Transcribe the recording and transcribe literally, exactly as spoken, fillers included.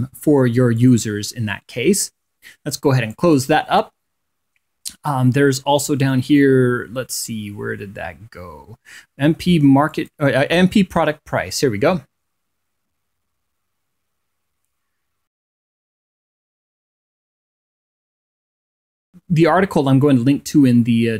for your users in that case. Let's go ahead and close that up. Um, there's also down here, let's see, where did that go? M P market, uh, M P product price, here we go. The article I'm going to link to in the uh,